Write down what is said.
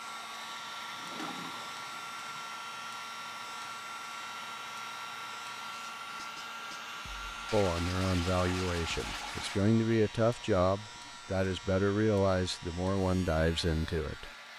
On your own valuation. It's going to be a tough job. That is better realized the more one dives into it.